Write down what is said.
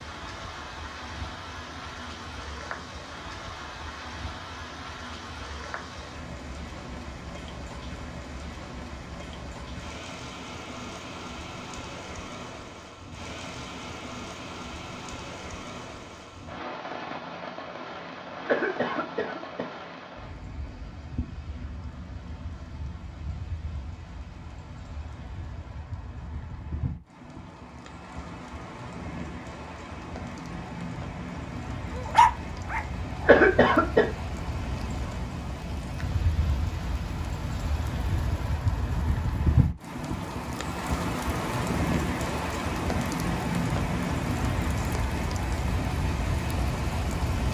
(no speech)